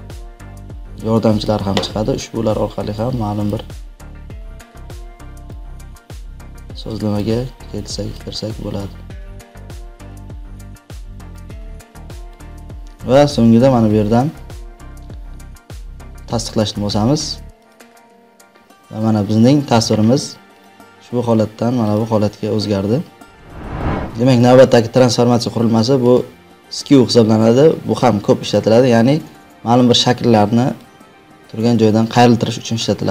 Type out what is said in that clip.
yordamchilar ham chiqadi. Ushbular orqali ham ma'lum bir so'zlamaga kirsak bo'ladi. Va so'ngida mana bu yerdan tasdiqlashni bosamiz. Va mana bizning tasvirimiz ushbu holatdan mana bu holatga o'zgardi. Demak, navbatdagi transformatsiya qurilmasi bu skew hisoblanadi. Bu ham ko'p ishlatiladi, ya'ni ma'lum bir shakllarni turgan joydan qayriltirish uchun ishlatiladi.